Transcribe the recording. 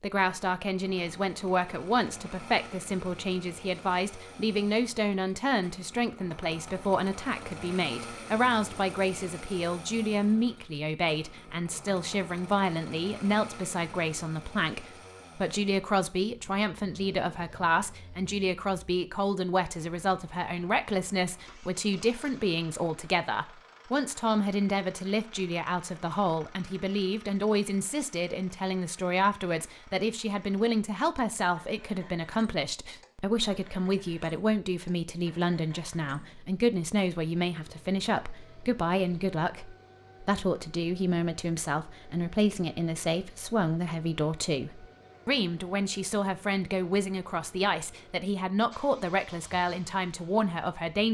The Graustark engineers went to work at once to perfect the simple changes he advised, leaving no stone unturned to strengthen the place before an attack could be made. Aroused by Grace's appeal, Julia meekly obeyed, and still shivering violently, knelt beside Grace on the plank. But Julia Crosby, triumphant leader of her class, and Julia Crosby, cold and wet as a result of her own recklessness, were two different beings altogether. Once Tom had endeavoured to lift Julia out of the hole, and he believed, and always insisted in telling the story afterwards, that if she had been willing to help herself, it could have been accomplished. "I wish I could come with you, but it won't do for me to leave London just now, and goodness knows where you may have to finish up. Goodbye and good luck." "That ought to do," he murmured to himself, and replacing it in the safe, swung the heavy door to. Screamed when she saw her friend go whizzing across the ice, that he had not caught the reckless girl in time to warn her of her danger.